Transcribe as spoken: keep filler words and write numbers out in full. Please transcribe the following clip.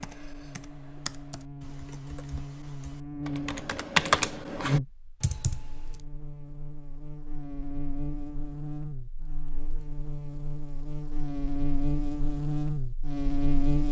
(no speech)